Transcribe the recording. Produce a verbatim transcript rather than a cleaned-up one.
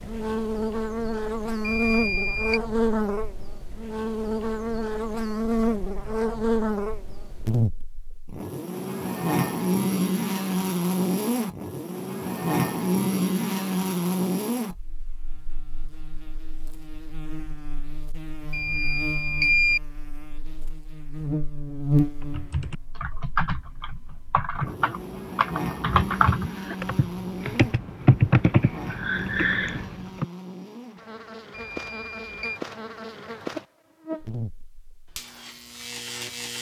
(no speech)